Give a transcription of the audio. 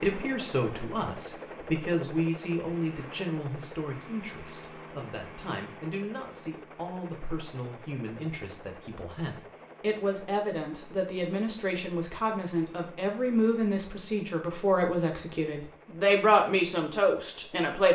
It appears so to us because we see only the general historic interest of that time and do not see all the personal human interest that people had. It was evident that the administration was cognizant of every move in this procedure before it was executed. They brought me some toast and a plate